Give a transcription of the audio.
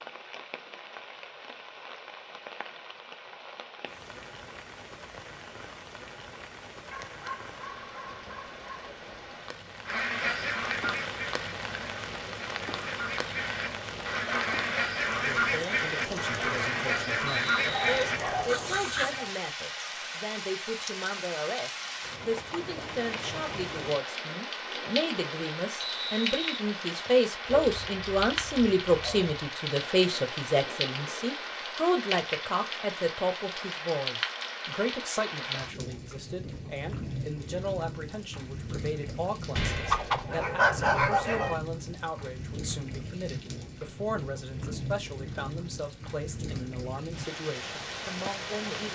Despite gentle methods, when they put him under arrest, the student turned sharply towards him, made a grimace, and bringing his face close into unseemly proximity to the face of His Excellency, crowed like a cock at the top of his voice. Great excitement naturally existed, and, in the general apprehension which pervaded all classes, that acts of personal violence and outrage would soon be committed, the foreign residents especially found themselves placed in an alarming situation. Among whom